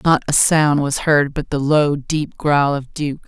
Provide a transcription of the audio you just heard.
Not a sound was heard but the low, deep growl of Duke.